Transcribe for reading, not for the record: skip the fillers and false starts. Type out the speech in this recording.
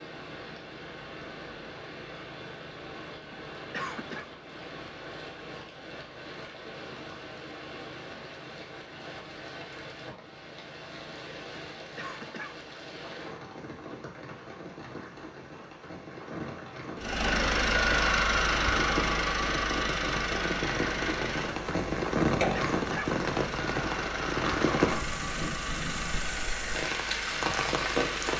(no speech)